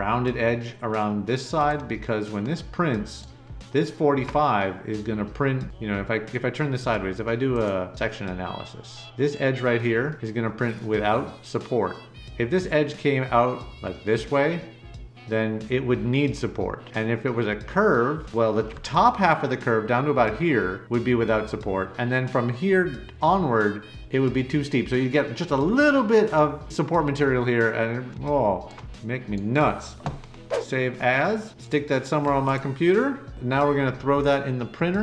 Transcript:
rounded edge around this side, because when this prints, this 45 is gonna print, you know, if I turn this sideways, if I do a section analysis, this edge right here is gonna print without support. If this edge came out like this way, then it would need support. And if it was a curve, well, the top half of the curve down to about here would be without support. And then from here onward, it would be too steep. So you get just a little bit of support material here and, oh, make me nuts. Save as, stick that somewhere on my computer. Now we're gonna throw that in the printer.